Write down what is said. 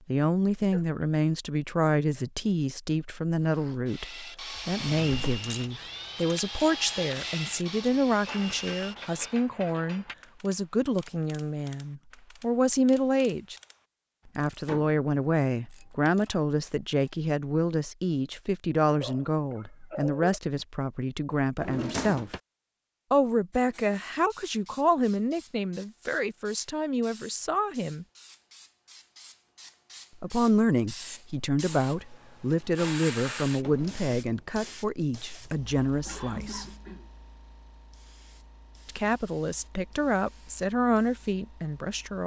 The only thing that remains to be tried is a tea steeped from the nettle root. That may give relief. There was a porch there, and seated in a rocking chair, husking corn, was a good-looking young man. Or was he middle-aged? After the lawyer went away, Grandma told us that Jakey had willed us each $50 in gold, and the rest of his property to Grandpa and herself. Oh, Rebecca, how could you call him a nickname the very first time you ever saw him? Upon learning, he turned about, lifted a liver from a wooden peg, and cut for each a generous slice. Capitalist picked her up, set her on her feet, and brushed her